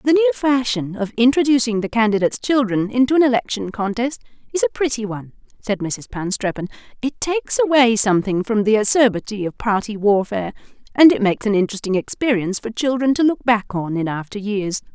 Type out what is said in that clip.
The new fashion of introducing the candidates' children into an election contest is a pretty one, said Mrs. Panstreppon. It takes away something from the acerbity of party warfare, and it makes an interesting experience for children to look back on in after years.